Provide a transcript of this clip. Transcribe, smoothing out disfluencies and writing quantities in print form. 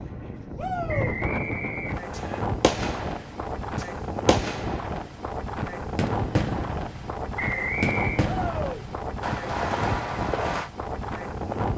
(no speech)